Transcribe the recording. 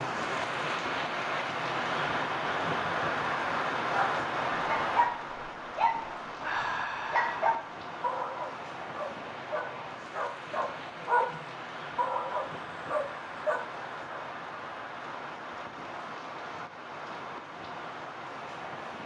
(no speech)